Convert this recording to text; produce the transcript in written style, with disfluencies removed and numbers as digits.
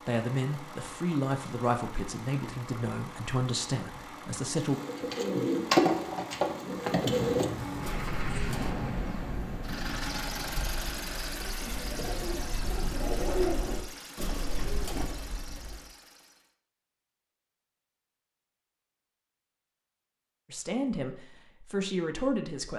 They are the men, the free life of the rifle pits enabled him to know and to understand as the settled... Understand him. First she retorted his question.